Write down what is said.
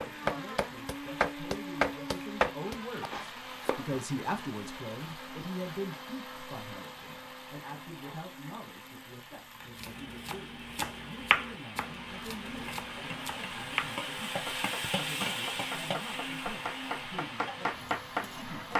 Because he afterwards claimed that he had been duped by Harlequin and acted without knowledge of the effect of what he was doing.